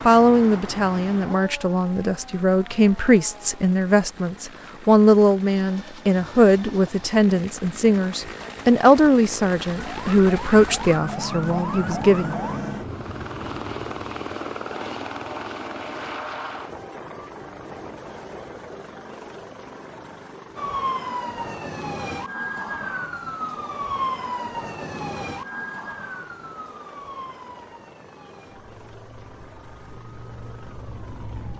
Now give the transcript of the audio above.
Following the battalion that marched along the dusty road came priests in their vestments, one little old man in a hood with attendants and singers, an elderly sergeant who had approached the officer while he was giving